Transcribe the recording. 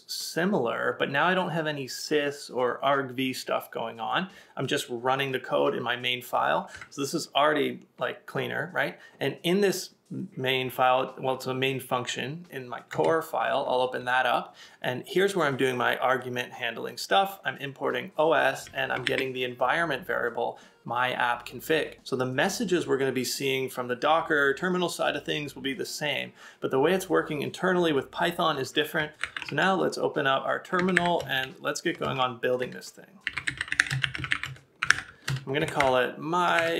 similar, but now I don't have any sys or argv stuff going on. I'm just running the code in my main file. So this is already like cleaner, right? And in this main file, well, it's a main function in my core file. I'll open that up. And here's where I'm doing my argument handling stuff. I'm importing OS and I'm getting the environment variable, my app config. So the messages we're going to be seeing from the Docker terminal side of things will be the same, but the way it's working internally with Python is different. So now let's open up our terminal and let's get going on building this thing. I'm going to call it my